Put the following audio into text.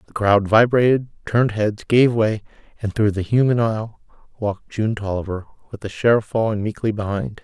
The crowd vibrated, turned heads, gave way, and through the human aisle walked June Tolliver, with the sheriff following meekly behind.